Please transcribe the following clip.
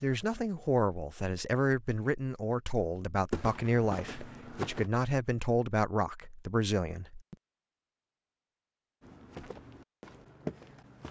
There's nothing horrible that has ever been written or told about the Buccaneer life which could not have been told about Rock, the Brazilian.